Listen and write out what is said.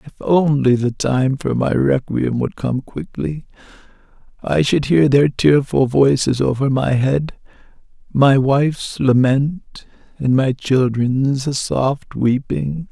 If only the time for my requiem would come quickly. I should hear their tearful voices over my head, my wife's lament, and my children's soft weeping.